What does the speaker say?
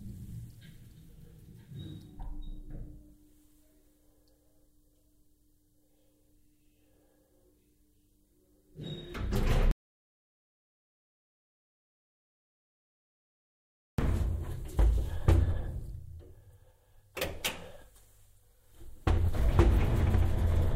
(no speech)